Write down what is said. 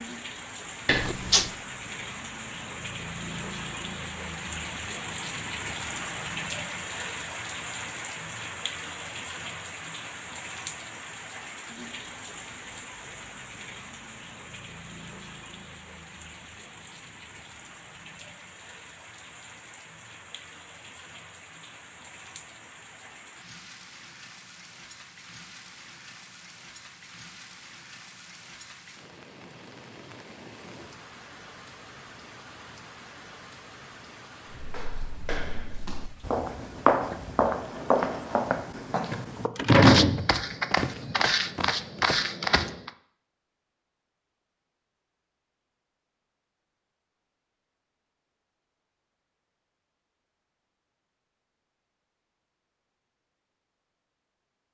(no speech)